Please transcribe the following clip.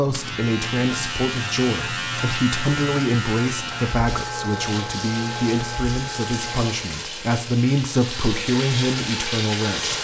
Almost in a transport of joy, he tenderly embraced the fagots which were to be the instruments of his punishment, as the means of procuring him eternal rest.